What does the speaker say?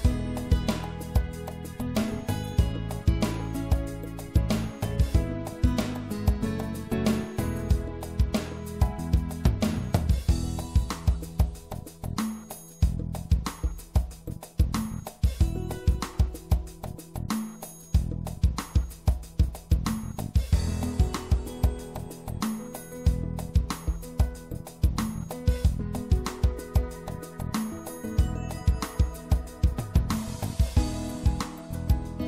(no speech)